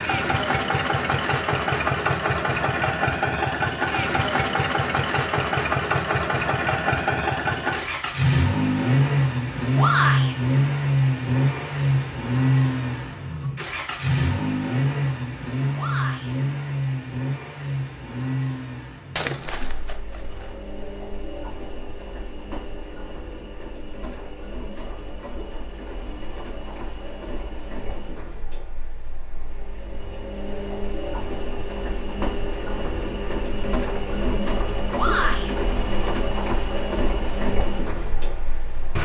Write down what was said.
(no speech)